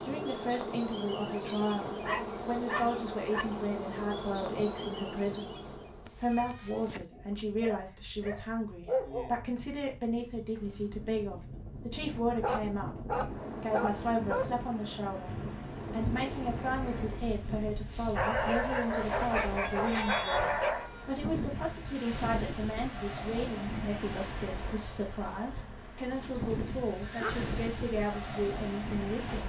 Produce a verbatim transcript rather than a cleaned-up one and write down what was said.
During the first interval of her trial, when the soldiers were eating bread and hard boiled eggs in her presence, her mouth watered and she realized she was hungry, but considered it beneath her dignity to beg of them. The chief warder came up, gave Maslova a slap on the shoulder, and making a sign with his head for her to follow, led her into the corridor of the women's ward. But it was the prosecuting side that demanded this reading, Nekhludoff said with surprise. Penetrable full that she'll scarcely be able to do anything with it.